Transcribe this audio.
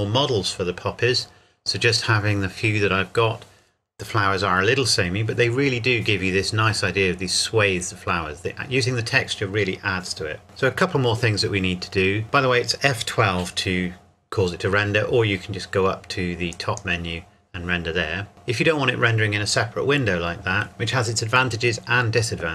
models for the poppies, so just having the few that I've got, the flowers are a little samey, but they really do give you this nice idea of these swathes of flowers. Using the texture really adds to it. So a couple more things that we need to do. By the way, it's F12 to cause it to render, or you can just go up to the top menu and render there. If you don't want it rendering in a separate window like that, which has its advantages and disadvantages,